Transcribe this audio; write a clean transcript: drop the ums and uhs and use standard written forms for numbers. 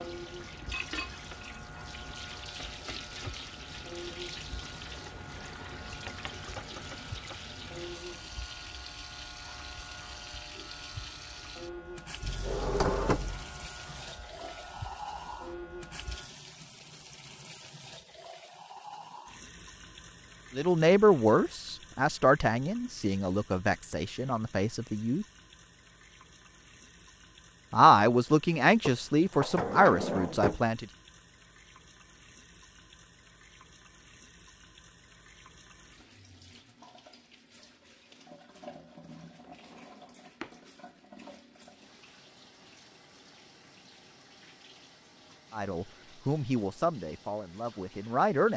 Little neighbor worse? Asked D'Artagnan, seeing a look of vexation on the face of the youth. I was looking anxiously for some iris roots I planted. Idol, whom he will someday fall in love with in right earnest.